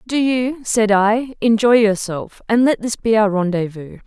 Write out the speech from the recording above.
"Do you," said I, "enjoy yourself, and let this be our rendezvous."